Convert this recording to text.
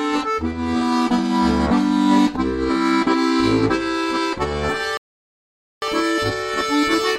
(no speech)